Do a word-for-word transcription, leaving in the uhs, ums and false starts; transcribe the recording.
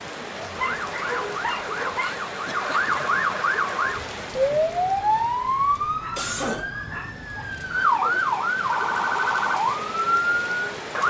(no speech)